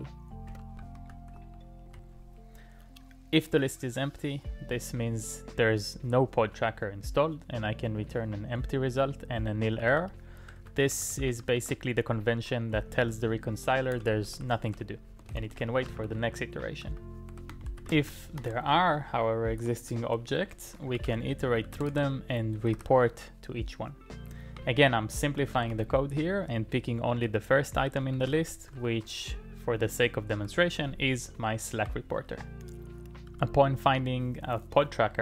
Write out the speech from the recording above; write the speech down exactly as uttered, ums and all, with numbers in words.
If the list is empty, this means there's no pod tracker installed and I can return an empty result and a nil error. This is basically the convention that tells the reconciler there's nothing to do and it can wait for the next iteration. If there are, however, existing objects, we can iterate through them and report to each one. Again, I'm simplifying the code here and picking only the first item in the list, which for the sake of demonstration is my Slack reporter. Upon finding a pod tracker